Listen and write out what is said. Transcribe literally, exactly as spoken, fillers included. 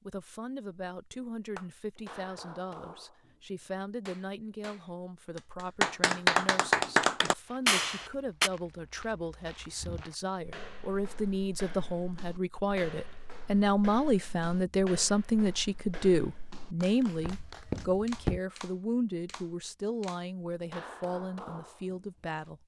With a fund of about two hundred fifty thousand dollars, she founded the Nightingale Home for the proper training of nurses, a fund that she could have doubled or trebled had she so desired, or if the needs of the home had required it. And now Molly found that there was something that she could do, namely, go and care for the wounded who were still lying where they had fallen on the field of battle.